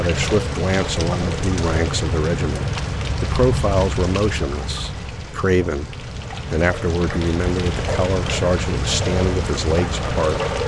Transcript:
At a swift glance along the blue ranks of the regiment, the profiles were motionless, craven, and afterward you remember that the color sergeant was standing with his legs apart,